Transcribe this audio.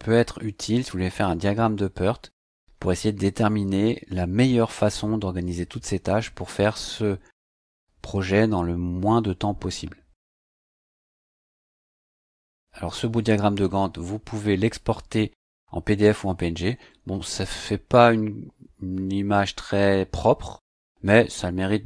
peut être utile si vous voulez faire un diagramme de PERT pour essayer de déterminer la meilleure façon d'organiser toutes ces tâches pour faire ce projet dans le moins de temps possible. Alors ce beau diagramme de Gantt, vous pouvez l'exporter en PDF ou en PNG. Bon, ça fait pas une image très propre, mais ça a le mérite